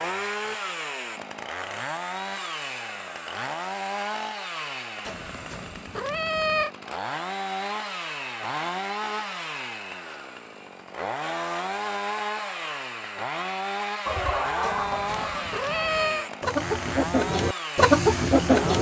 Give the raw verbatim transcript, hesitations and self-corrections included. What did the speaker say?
(no speech)